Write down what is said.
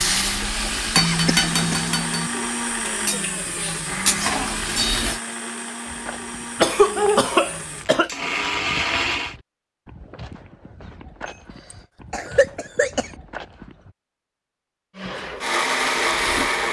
(no speech)